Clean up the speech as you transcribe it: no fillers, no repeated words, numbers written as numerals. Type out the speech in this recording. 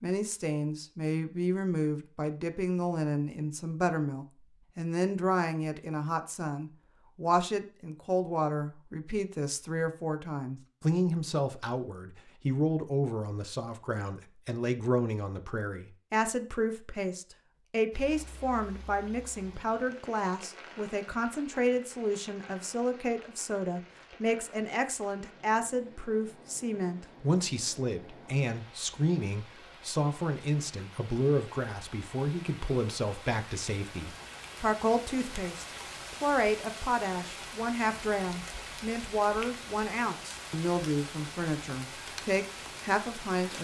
Many stains may be removed by dipping the linen in some buttermilk and then drying it in a hot sun. Wash it in cold water. Repeat this 3 or 4 times. Flinging himself outward, he rolled over on the soft ground and lay groaning on the prairie. Acid-proof paste. A paste formed by mixing powdered glass with a concentrated solution of silicate of soda makes an excellent acid-proof cement. Once he slipped and, screaming, saw for an instant a blur of grass before he could pull himself back to safety. Charcoal toothpaste. Chlorate of potash, 1/2 dram. Mint water, 1 ounce. Mildew from furniture. Take 1/2 pint